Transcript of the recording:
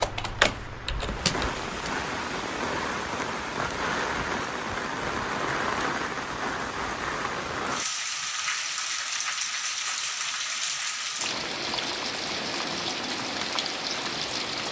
(no speech)